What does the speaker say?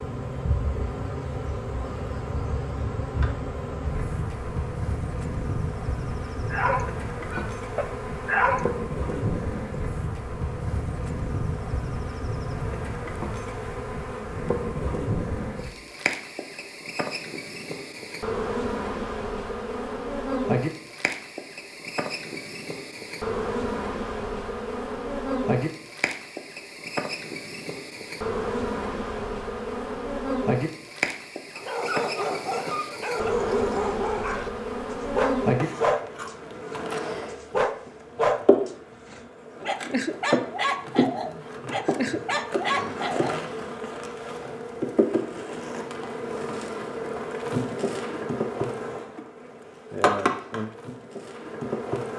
(no speech)